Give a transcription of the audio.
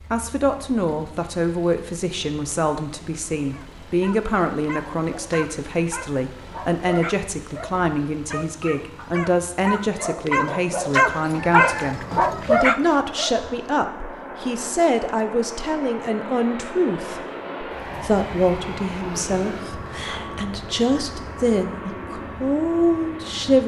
As for Dr. North, that overworked physician was seldom to be seen, being apparently in a chronic state of hastily and energetically climbing into his gig, and as energetically and hastily climbing out again. He did not shut me up. He said I was telling an untruth, thought Walter to himself, and just then a cold shiver